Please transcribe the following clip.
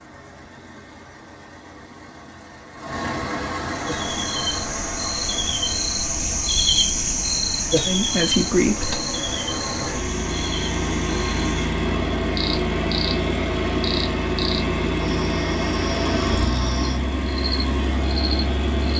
As he breathed.